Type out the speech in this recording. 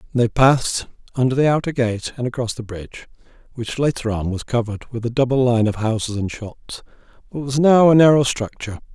They passed under the outer gate and across the bridge, which later on was covered with a double line of houses and shops, but was now a narrow structure